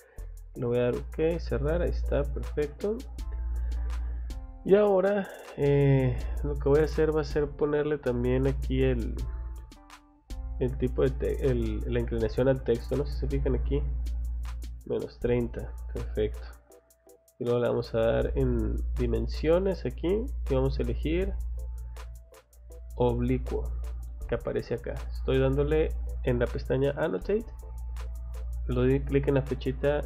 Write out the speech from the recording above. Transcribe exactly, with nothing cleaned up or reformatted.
Le voy a dar ok, cerrar, ahí está, perfecto. Y ahora eh, lo que voy a hacer va a ser ponerle también aquí el el tipo de el, la inclinación al texto, no sé si se fijan aquí, menos treinta, perfecto. Y luego le vamos a dar en dimensiones aquí y vamos a elegir oblicuo, que aparece acá. Estoy dándole en la pestaña Annotate, le doy clic en la flechita